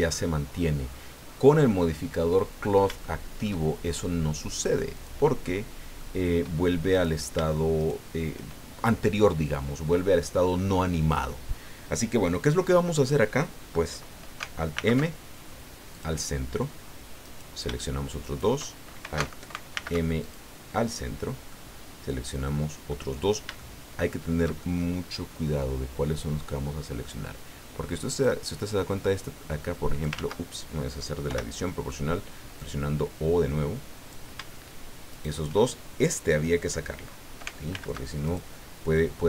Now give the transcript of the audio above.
ya se mantiene. Con el modificador cloth activo eso no sucede porque vuelve al estado anterior, digamos, vuelve al estado no animado. Así que bueno, ¿qué es lo que vamos a hacer acá? Pues Alt M, al centro, seleccionamos otros dos, Alt M al centro, seleccionamos otros dos. Hay que tener mucho cuidado de cuáles son los que vamos a seleccionar, porque si usted se da cuenta de este acá, por ejemplo, voy a deshacer de la edición proporcional presionando O de nuevo. Esos dos, había que sacarlo, ¿sí? Porque si no puede